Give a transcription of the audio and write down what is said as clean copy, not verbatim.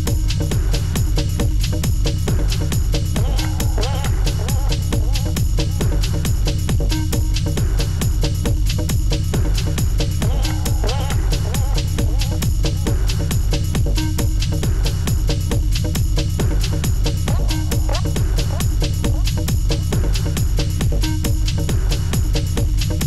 (no speech)